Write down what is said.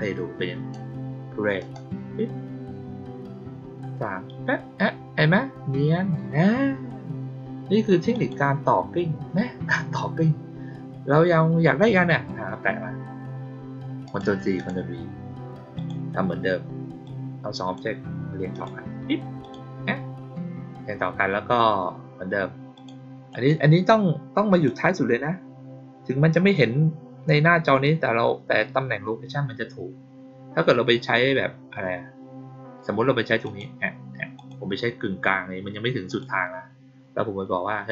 đầy đủ về chủ đề 3เห็นไหมเนียนนะนี่คือเทคนิคการต่อกิ้งนะการต่อกิ้งเรายังอยากได้กันเนี่ยแปะมาCtrl G Ctrl V ทำเหมือนเดิมเอา2 object เรียงต่อกันเรียงต่อกันแล้วก็เหมือนเดิมอันนี้ต้องมาอยู่ท้ายสุดเลยนะถึงมันจะไม่เห็นในหน้าจอนี้แต่ตำแหน่งโลเคชั่นมันจะถูกถ้าเกิดเราไปใช้แบบอะไรสมมติเราไปใช้ตรงนี้ผมไปใช้กึ่งกลางเลยมันยังไม่ถึงสุดทางนะแล้วผมไปบอกว่า